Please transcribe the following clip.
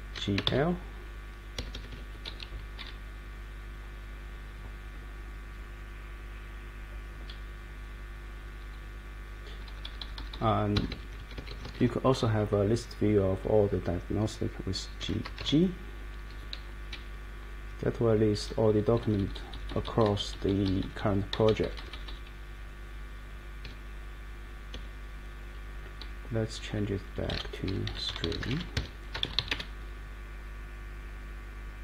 GL. You could also have a list view of all the diagnostic with GG. That will list all the documents across the current project. Let's change it back to string.